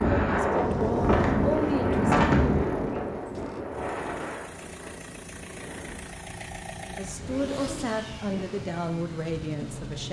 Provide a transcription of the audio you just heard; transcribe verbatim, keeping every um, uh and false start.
Stood or sat under the downward radiance of a